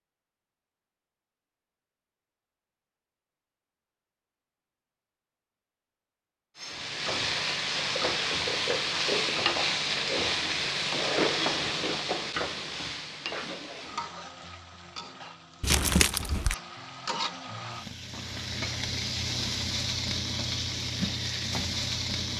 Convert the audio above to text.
(no speech)